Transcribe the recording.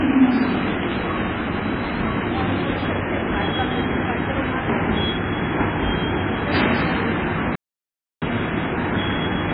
(no speech)